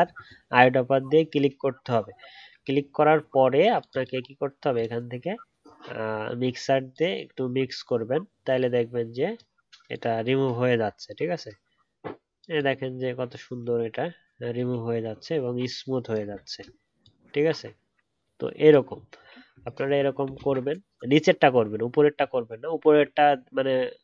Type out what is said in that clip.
I'd offer দিয়ে click করতে হবে। ক্লিক করার পরে আপনাকে কি করতে হবে, এখান থেকে মিক্সার দিয়ে একটু মিক্স করবেন, তাইলে দেখবেন যে এটা রিমুভ হয়ে যাচ্ছে। ঠিক আছে, দেখেন যে কত সুন্দর এটা রিমুভ হয়ে যাচ্ছে এবং স্মুথ হয়ে যাচ্ছে। ঠিক আছে, তো এরকম আপনারা এরকম করবেন, নিচেরটা করবেন, উপরেরটা করবেন না। উপরেরটা মানে